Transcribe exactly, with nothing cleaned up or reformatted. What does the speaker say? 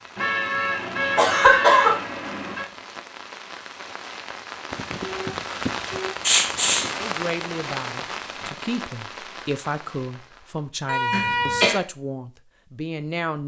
greatly about it to keep him, if I could, from China here with such warmth, being now